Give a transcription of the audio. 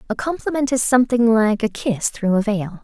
A compliment is something like a kiss through a veil.